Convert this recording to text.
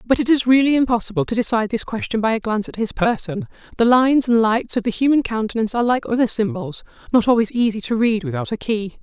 But it is really impossible to decide this question by a glance at his person. The lines and lights of the human countenance are like other symbols, not always easy to read without a key.